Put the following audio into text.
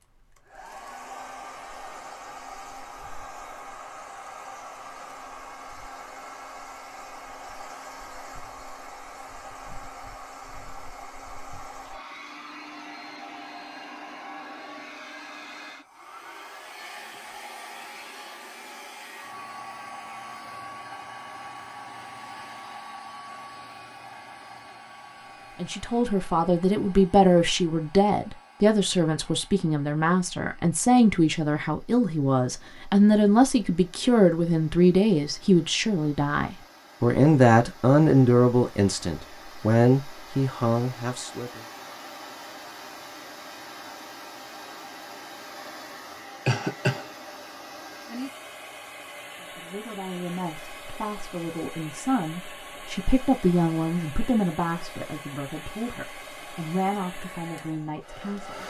And she told her father that it would be better if she were dead. The other servants were speaking of their master, and saying to each other how ill he was, and that unless he could be cured within 3 days, he would surely die. For in that unendurable instant, when he hung half slipping. Wiggled out of the nest, tossed a little in the sun, she picked up the young ones and put them in a basket as the bird had told her, and ran off to find the Green Knight's castle.